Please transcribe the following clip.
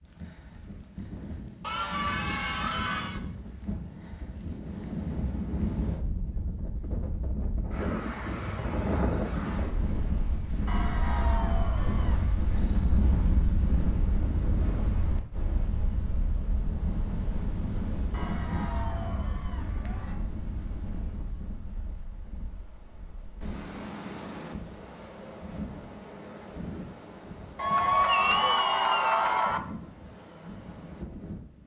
(no speech)